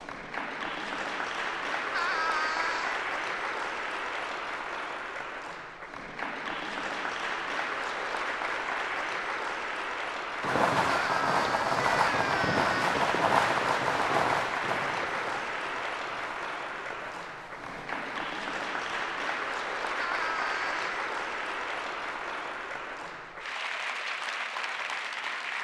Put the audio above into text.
(no speech)